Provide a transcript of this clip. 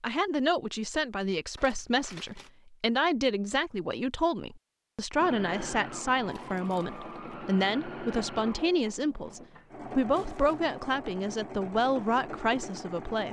I had the note which you sent by the express messenger, and I did exactly what you told me. Lestrade and I sat silent for a moment, and then, with a spontaneous impulse, we both broke out clapping as at the well-wrought crisis of a play.